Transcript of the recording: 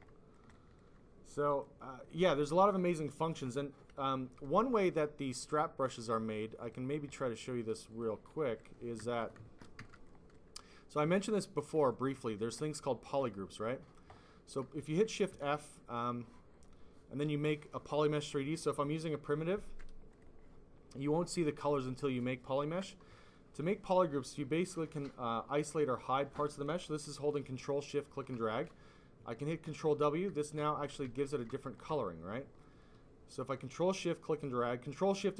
So, yeah, there's a lot of amazing functions. And one way that these strap brushes are made, I can maybe try to show you this real quick, is that, so I mentioned this before briefly, there's things called polygroups, right? So if you hit Shift F, and then you make a Polymesh 3D, so if I'm using a primitive, you won't see the colors until you make Polymesh. To make polygroups, you basically can isolate or hide parts of the mesh. So this is holding Control, Shift, click and drag. I can hit Control W. This now actually gives it a different coloring, right? So if I Control Shift, click and drag, Control Shift